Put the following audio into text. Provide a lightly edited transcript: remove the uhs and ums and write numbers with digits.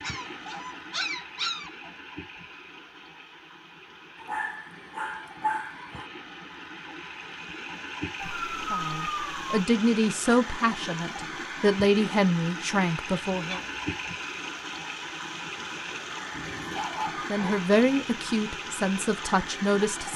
A dignity so passionate that Lady Henry shrank before her. Then her very acute sense of touch noticed